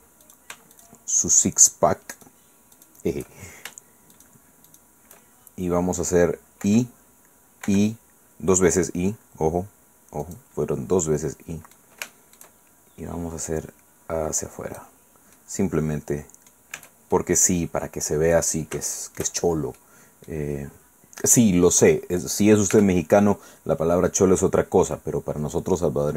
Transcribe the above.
su six pack. Y vamos a hacer I, dos veces I, ojo, fueron 2 veces I. Y vamos a hacer hacia afuera, simplemente porque sí, para que se vea así que es cholo. Sí, lo sé, si es usted mexicano, la palabra cholo es otra cosa, pero para nosotros salvadoreños